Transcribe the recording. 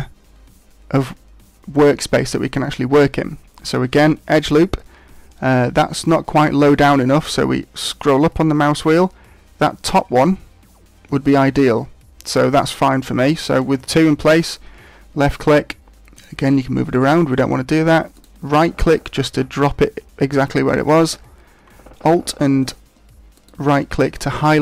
of workspace that we can actually work in. So again, edge loop, that's not quite low down enough, so we scroll up on the mouse wheel. That top one would be ideal, so that's fine for me. So with 2 in place, left click, again you can move it around, we don't want to do that. Right click just to drop it exactly where it was. Alt and right click to highlight